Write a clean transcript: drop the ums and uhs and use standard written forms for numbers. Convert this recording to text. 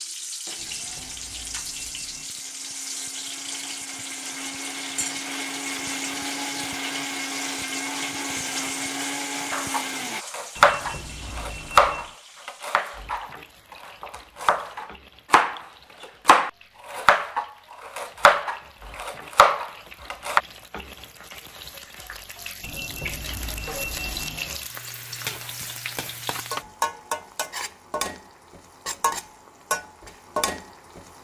(no speech)